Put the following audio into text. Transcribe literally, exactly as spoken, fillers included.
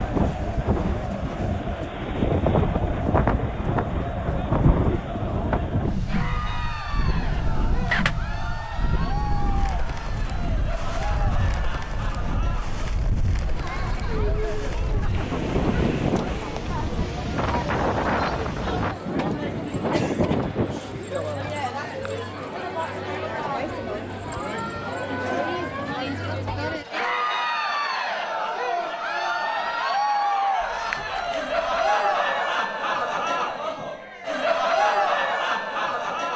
(no speech)